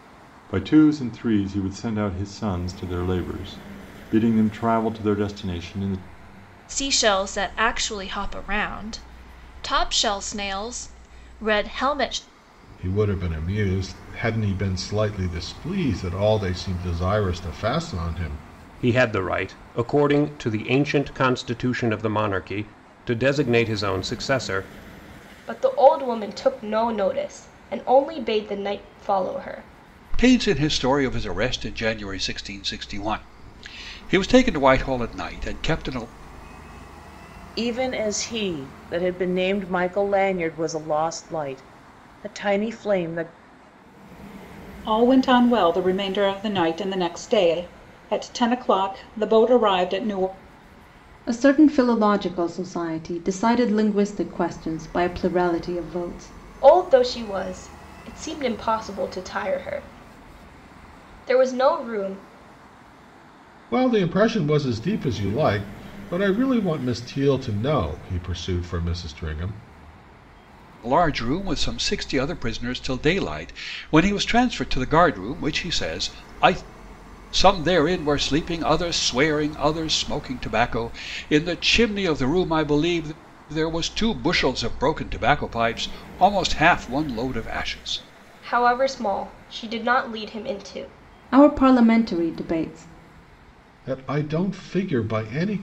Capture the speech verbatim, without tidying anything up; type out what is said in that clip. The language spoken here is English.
By twos and threes he would send out his sons to their labors, bidding them travel to their destination in the seashells that actually hop around, top-shell snails, red helmet. He would have been amused, hadn't he been slightly displeased that all they seemed desirous to fasten on him. He had the right, according to the ancient constitution of the monarchy, to designate his own successor. But the old woman took no notice, and only bade the knight follow her. Payne in his story of his arrest in January sixteen sixty-one. He was taken to Whitehall at night and kept in a... Even as he that had been named Michael Lanyard was a lost light, a tiny flame that... All went on well the remainder of the night and the next day. At ten o'clock the boat arrived at New Orleans. A certain philological society decided linguistic questions by a plurality of votes. Old though she was, it seemed impossible to tire her. There was no room. Well, the impression was as deep as you like, but I really want Miss Teal to know, he pursued for Missus Stringham. A large room with some sixty other prisoners till daylight, when he was transferred to the guard-room, which he says, I... Some therein were sleeping, others swearing, others smoking tobacco. In the chimney of the room, I believe, there was two bushels of broken tobacco pipes, almost half one load of ashes. However small, she did not lead him into our parliamentary debates. That I don't figure by any